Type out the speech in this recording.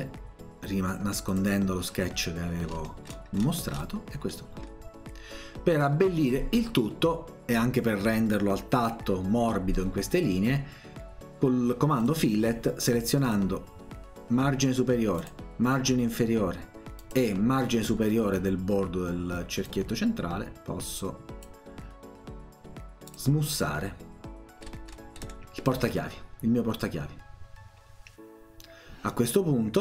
nascondendo lo sketch che avevo mostrato, è questo qua. Per abbellire il tutto e anche per renderlo al tatto morbido in queste linee, col comando fillet, selezionando margine superiore, margine inferiore e margine superiore del bordo del cerchietto centrale, posso smussare il portachiavi, il mio portachiavi. A questo punto